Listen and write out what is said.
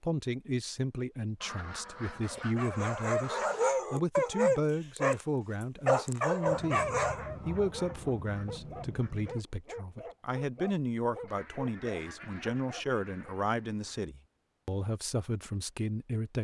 Ponting is simply entranced with this view of Mount Erebus, and with the two bergs in the foreground and some volunteers, he works up foregrounds to complete his picture of it. I had been in New York about 20 days when General Sheridan arrived in the city. All have suffered from skin irritation.